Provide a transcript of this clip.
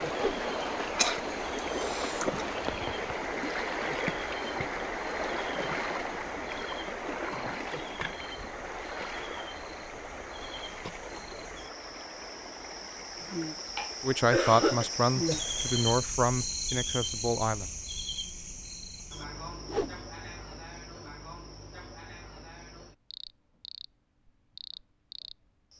which I thought must run to the north from Inaccessible Island.